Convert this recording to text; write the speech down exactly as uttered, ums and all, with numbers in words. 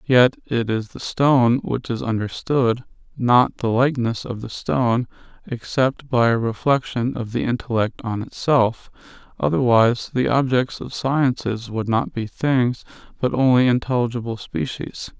Yet it is the stone which is understood, not the likeness of the stone, except by a reflection of the intellect on itself. Otherwise, the objects of sciences would not be things, but only intelligible species.